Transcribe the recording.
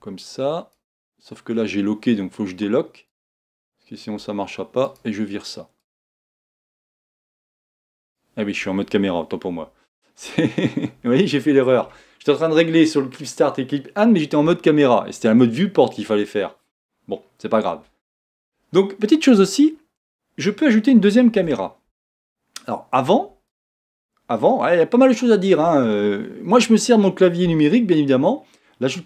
comme ça. Sauf que là j'ai locké, donc il faut que je déloque. Parce que sinon ça ne marchera pas. Et je vire ça. Ah oui, je suis en mode caméra, autant pour moi. Vous voyez, j'ai fait l'erreur. J'étais en train de régler sur le clip start et clip hand, mais j'étais en mode caméra. Et c'était un mode viewport qu'il fallait faire. Bon, c'est pas grave. Donc, petite chose aussi, je peux ajouter une deuxième caméra. Alors, avant, il y a pas mal de choses à dire. Hein. Moi, je me sers de mon clavier numérique, bien évidemment. Là, je